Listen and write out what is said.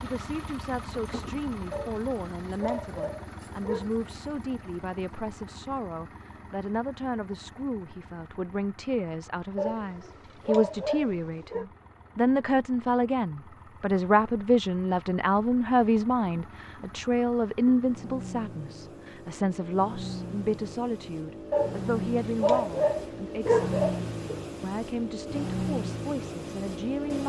He perceived himself so extremely forlorn and lamentable, and was moved so deeply by the oppressive sorrow, that another turn of the screw, he felt, would bring tears out of his eyes. He was deteriorating. Then the curtain fell again, but his rapid vision left in Alvan Hervey's mind a trail of invincible sadness, a sense of loss and bitter solitude, as though he had been robbed and exiled. Where came distinct hoarse voices and a jeering